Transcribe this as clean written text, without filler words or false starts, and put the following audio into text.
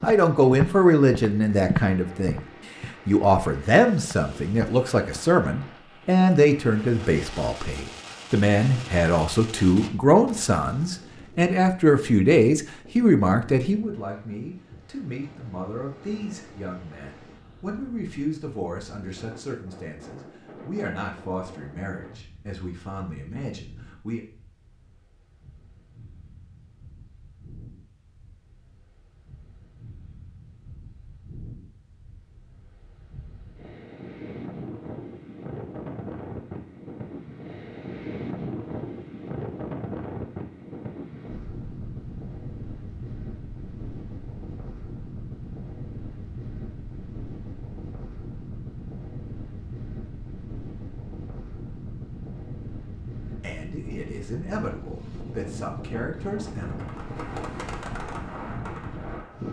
I don't go in for religion and that kind of thing. You offer them something that looks like a sermon, and they turn to the baseball page. The man had also 2 grown sons, and after a few days, he remarked that he would like me to meet the mother of these young men. When we refuse divorce under such circumstances, we are not fostering marriage, as we fondly imagine. It is inevitable that some characters and